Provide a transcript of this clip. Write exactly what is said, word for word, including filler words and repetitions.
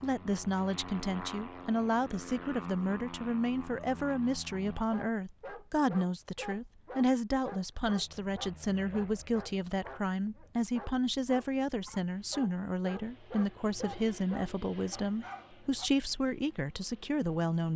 Let this knowledge content you, and allow the secret of the murder to remain forever a mystery upon earth. God knows the truth, and has doubtless punished the wretched sinner who was guilty of that crime, as he punishes every other sinner sooner or later, in the course of his ineffable wisdom, whose chiefs were eager to secure the well-known